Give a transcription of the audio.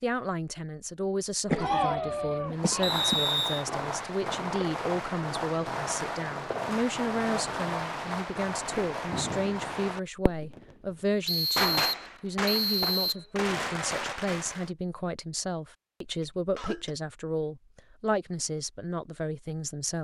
The outlying tenants had always a supper provided for them in the servants' hall on Thursdays, to which indeed all comers were welcome to sit down. The notion aroused Clement, and he began to talk in a strange, feverish way of Virginie too, whose name he would not have breathed in such a place had he been quite himself. Pictures were but pictures after all, likenesses, but not the very things themselves.